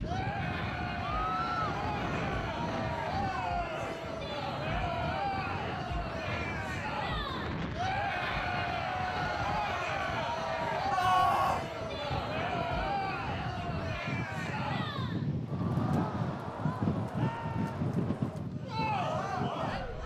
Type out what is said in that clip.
(no speech)